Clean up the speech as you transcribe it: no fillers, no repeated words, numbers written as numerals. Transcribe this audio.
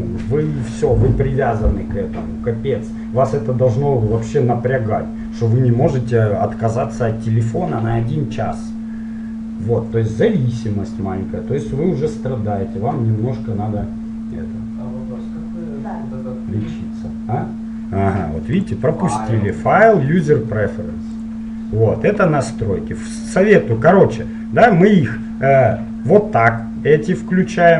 Вы все, вы привязаны к этому, капец. Вас это должно вообще напрягать, что вы не можете отказаться от телефона на 1 час. Вот, то есть зависимость маленькая, то есть вы уже страдаете, вам немножко надо лечиться. Ага, вот видите, пропустили файл user preference. Вот, это настройки. Советую, короче, да, мы их вот так, эти включаем.